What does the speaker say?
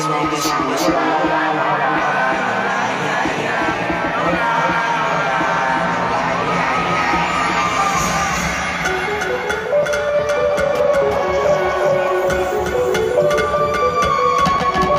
(no speech)